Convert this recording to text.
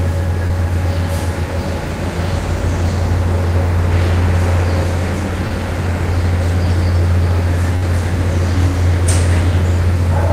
(no speech)